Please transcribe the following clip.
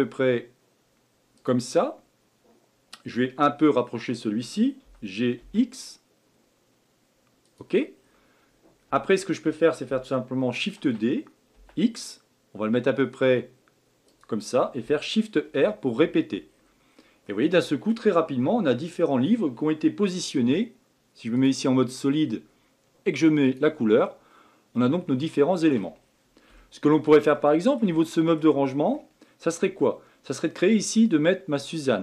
peu près comme ça. Je vais un peu rapprocher celui-ci. J'ai X. OK. Après, ce que je peux faire, c'est faire tout simplement Shift D, X. On va le mettre à peu près comme ça et faire Shift R pour répéter. Et vous voyez, d'un seul coup, très rapidement, on a différents livres qui ont été positionnés. Si je me mets ici en mode solide et que je mets la couleur, on a donc nos différents éléments. Ce que l'on pourrait faire par exemple au niveau de ce meuble de rangement, ça serait quoi? Ça serait de créer ici, de mettre ma Suzanne.